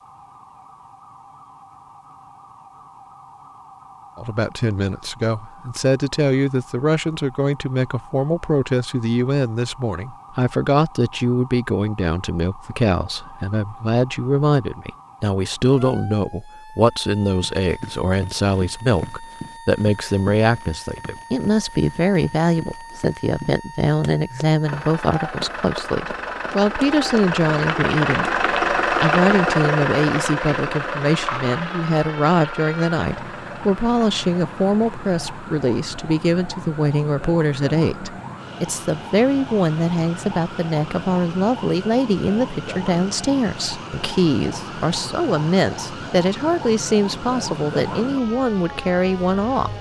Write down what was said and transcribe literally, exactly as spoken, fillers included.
About ten minutes ago, and sad to tell you that the Russians are going to make a formal protest to the U N this morning. I forgot that you would be going down to milk the cows, and I'm glad you reminded me. Now, we still don't know what's in those eggs or in Sally's milk that makes them react as they do. It must be very valuable. Cynthia bent down and examined both articles closely. While Peterson and Johnny were eating, a writing team of A E C Public Information men who had arrived during the night were polishing a formal press release to be given to the waiting reporters at eight. It's the very one that hangs about the neck of our lovely lady in the picture downstairs. The keys are so immense that it hardly seems possible that anyone would carry one off.